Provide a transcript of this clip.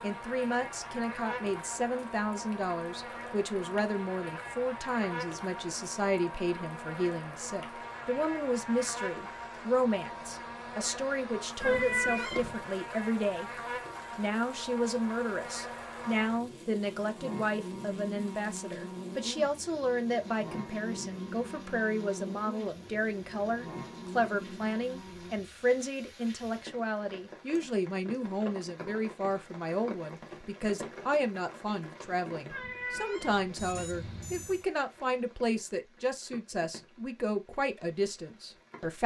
In 3 months, Kennicott made $7,000, which was rather more than 4 times as much as society paid him for healing the sick. The woman was mystery, romance, a story which told itself differently every day. Now she was a murderess. Now the neglected wife of an ambassador. But she also learned that by comparison, Gopher Prairie was a model of daring color, clever planning, and frenzied intellectuality. Usually my new home isn't very far from my old one, because I am not fond of traveling. Sometimes, however, if we cannot find a place that just suits us, we go quite a distance.